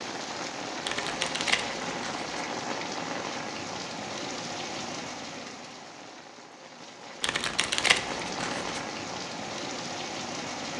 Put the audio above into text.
(no speech)